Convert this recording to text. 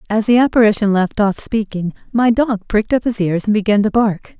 As the apparition left off speaking, my dog pricked up his ears and began to bark.